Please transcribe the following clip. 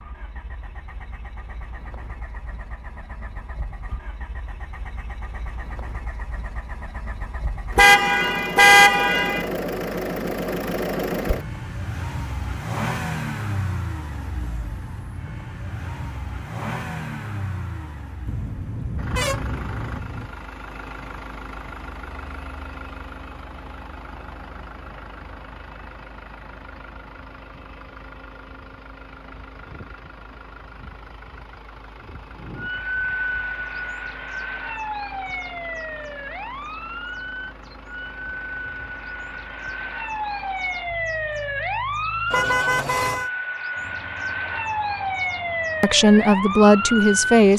Of the blood to his face.